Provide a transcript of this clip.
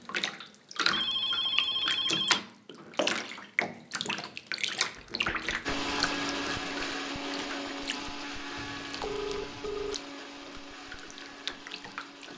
(no speech)